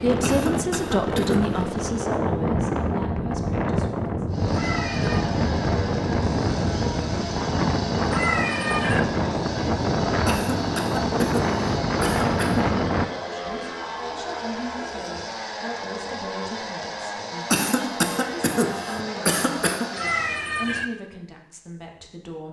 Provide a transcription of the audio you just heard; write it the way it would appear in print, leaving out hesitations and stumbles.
The observances adopted in the offices of lawyers are likewise practiced. Until he conducts them back to the door.